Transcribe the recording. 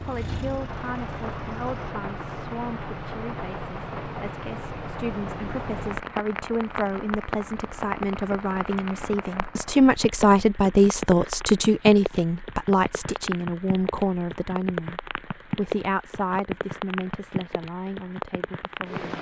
College Hill, Parnell and Old Farms swarmed with chilly faces as guests, students and professors hurried to and fro in the pleasant excitement of arriving and receiving. I was too much excited by these thoughts to do anything but light stitching in a warm corner of the dining room, with the outside of this momentous letter lying on the table before me.